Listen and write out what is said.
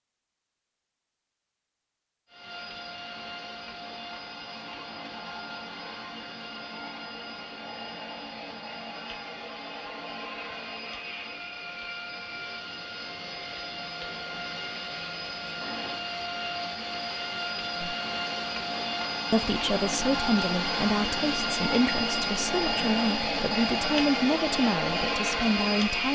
Loved each other so tenderly, and our tastes and interests were so much alike that we determined never to marry but to spend our entire